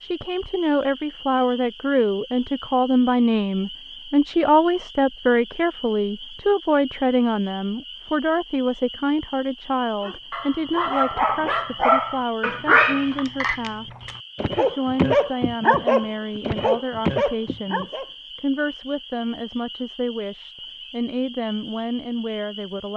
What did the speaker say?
She came to know every flower that grew and to call them by name, and she always stepped very carefully to avoid treading on them, for Dorothy was a kind-hearted child and did not like to crush the pretty flowers that bloomed in her path. To join with Diana and Mary in all their occupations, converse with them as much as they wished, and aid them when and where they would allow.